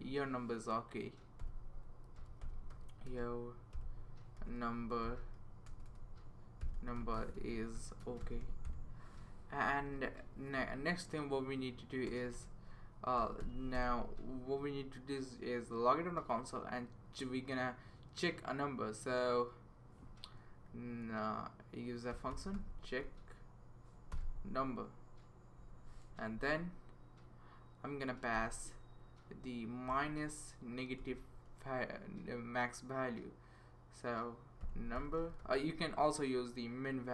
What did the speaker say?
Your number is okay. Your number is okay. And next thing what we need to do is now what we need to do is log it on the console, and we're gonna check a number. So use that function, check number, and then I'm gonna pass the minus negative max value. So number, you can also use the min value.